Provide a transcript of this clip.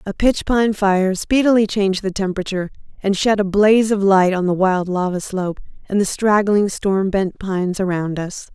A pitch pine fire speedily changed the temperature and shed a blaze of light on the wild lava slope and the straggling storm-bent pines around us.